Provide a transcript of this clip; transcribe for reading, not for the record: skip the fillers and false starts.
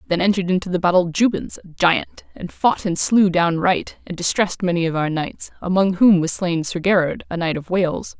Then entered into the battle Jubans, a giant, and fought and slew downright, and distressed many of our knights, among whom was slain Sir Gerard, a knight of Wales.